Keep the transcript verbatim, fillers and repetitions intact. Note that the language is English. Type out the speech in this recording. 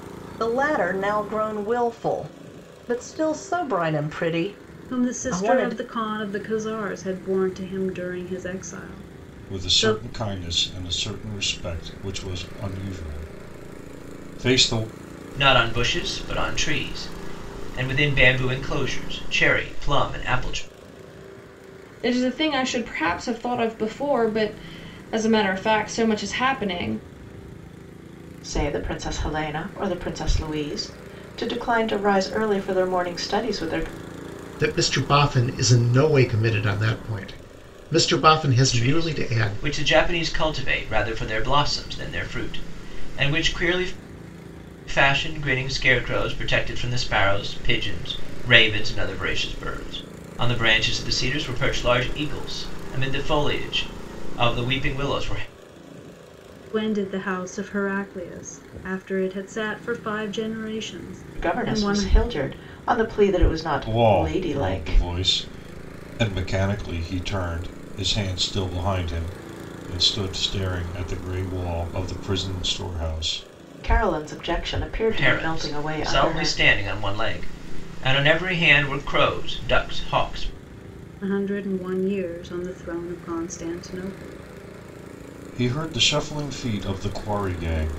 the latter now grown willful, but still so bright and pretty, whom the sister wanted... of the Khan of the Khazars had borne to him during his exile. With a certain so... kindness and a certain respect which was unusual. Face the... Not on bushes, but on trees, and within bamboo enclosures, cherry, plum, and apple tree. It is a thing I should perhaps have thought of before, but as a matter of fact, so much is happening. Say the Princess Helena or the Princess Louise, to decline to rise early for their morning studies with their... That Mister Boffin is in no way committed on that point. Mister Boffin has trees, merely to add... which the Japanese cultivate rather for their blossoms than their fruit, and which queerly fashioned grinning scarecrows protected from the sparrows, pigeons, ravens, and other voracious birds. On the branches of the cedars were perched large eagles. Amid the foliage of the weeping willows were... Ended the house of Heraclius, after it had sat for five generations. The governess was Hildyard, on the plea that it was not Whoa, ladylike. The voice, and mechanically he turned, his hands still behind him, and stood staring at the gray wall of the prison storehouse. Carolyn's objection appeared to Herons, be melting away under her. Solemnly standing on one leg, and on every hand were crows, ducks, hawks. A hundred and one years on the throne of Constantinople. He heard the shuffling feet of the quarry gang,